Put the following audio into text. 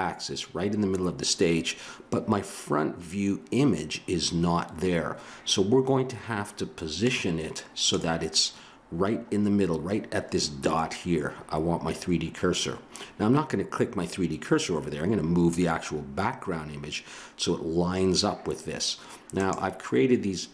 axis right in the middle of the stage, but my front view image is not there. So we're going to have to position it so that it's right in the middle, right at this dot here. I want my 3D cursor. Now I'm not going to click my 3D cursor over there. I'm going to move the actual background image so it lines up with this. Now I've created these